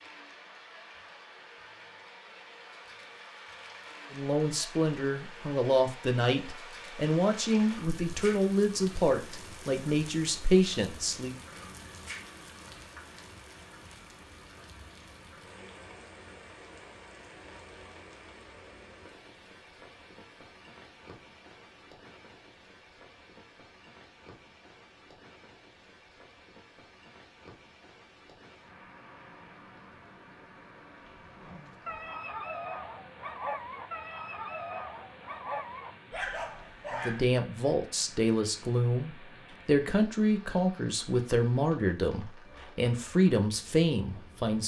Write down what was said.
Lone splendor hung aloft the night, and watching with eternal lids apart, like nature's patient sleep. The damp vault's dayless gloom, their country conquers with their martyrdom, and freedom's fame finds